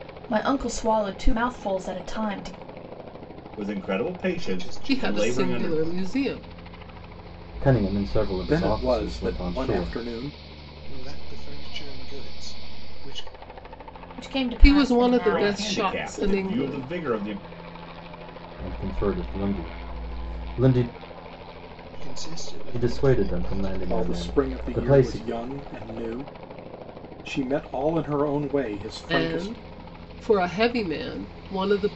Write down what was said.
My uncle swallowed 2 mouthfuls at a time. With incredible patience, he had a singular museum. Cunningham and several of his officers went on shore. Afternoon. He was one of the best shots in England. And conferred with Lundy. Lundy dissuaded them from landing their men. The spring of the year was young and new. She met all in her own way his frankest. And, for a heavy man, one of the